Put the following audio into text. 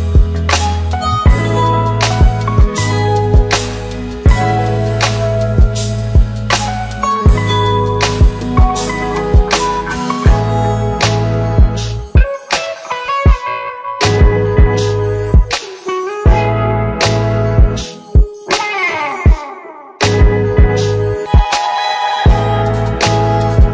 (no speech)